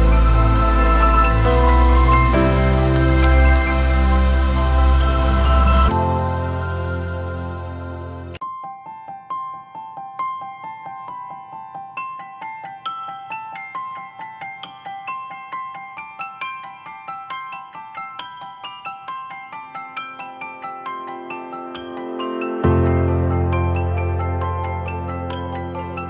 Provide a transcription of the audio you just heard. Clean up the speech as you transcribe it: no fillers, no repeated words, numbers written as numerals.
(no speech)